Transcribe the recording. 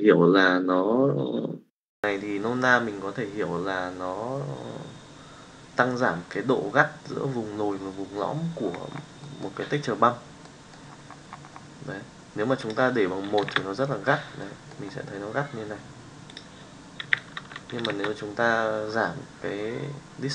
hiểu là nó này thì nôm na mình có thể hiểu là nó tăng giảm cái độ gắt giữa vùng nồi và vùng lõm của một cái texture bump. Đấy, nếu mà chúng ta để bằng 1 thì nó rất là gắt. Đấy, mình sẽ thấy nó gắt như này. Nhưng mà nếu chúng ta giảm cái